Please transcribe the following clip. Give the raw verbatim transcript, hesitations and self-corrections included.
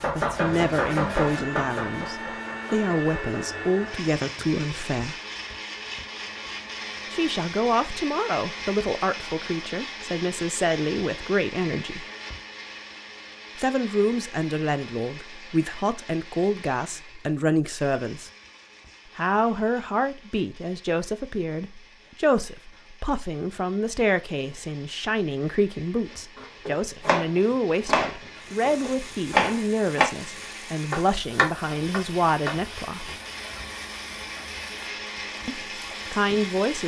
but never in poisoned arrows. They are weapons altogether too unfair. She shall go off tomorrow, the little artful creature, said Missus Sedley with great energy. Seven rooms and a landlord, with hot and cold gas and running servants. How her heart beat as Joseph appeared. Joseph, puffing from the staircase in shining, creaking boots. Joseph in a new waistcoat, red with heat and nervousness, and blushing behind his wadded neckcloth. Kind voices